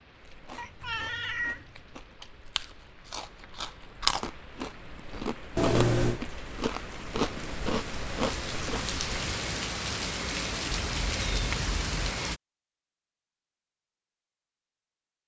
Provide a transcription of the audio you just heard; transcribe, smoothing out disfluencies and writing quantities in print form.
(no speech)